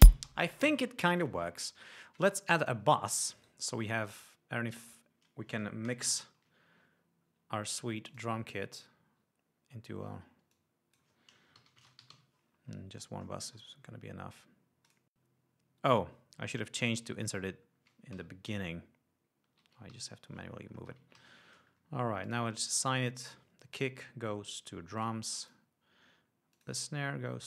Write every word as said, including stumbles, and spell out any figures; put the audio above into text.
I think it kind of works. Let's add a bus. So we have, I don't know if we can mix our sweet drum kit into a, just one bus is going to be enough. Oh, I should have changed to insert it in the beginning. I just have to manually move it. All right, now let's assign it. The kick goes to drums. The snare goes